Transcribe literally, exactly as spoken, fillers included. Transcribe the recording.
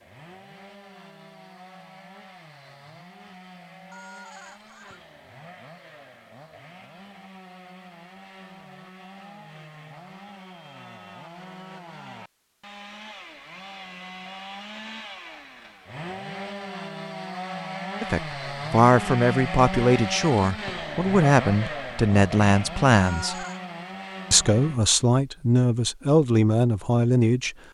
Far from every populated shore, what would happen to Ned Land's plans? Briscoe, a slight, nervous, elderly man of high lineage,